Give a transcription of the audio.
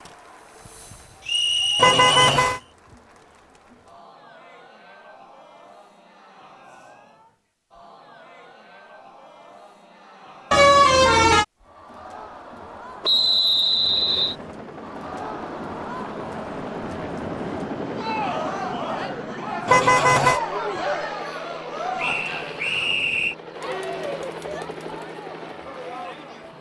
(no speech)